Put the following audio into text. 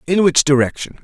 In which direction?